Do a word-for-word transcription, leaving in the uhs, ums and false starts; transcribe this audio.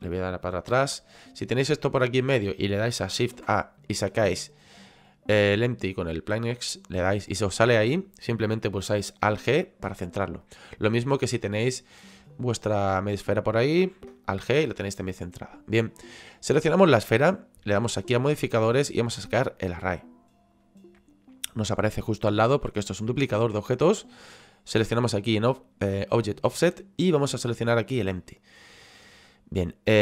Le voy a dar para atrás. Si tenéis esto por aquí en medio y le dais a Shift A y sacáis eh, el empty con el Planex, le dais y se os sale ahí, simplemente pulsáis Alt G para centrarlo. Lo mismo que si tenéis vuestra media esfera por ahí, Alt G y la tenéis también centrada. Bien, seleccionamos la esfera, le damos aquí a modificadores y vamos a sacar el array. Nos aparece justo al lado porque esto es un duplicador de objetos. Seleccionamos aquí en eh, Object Offset y vamos a seleccionar aquí el empty. Bien, eh,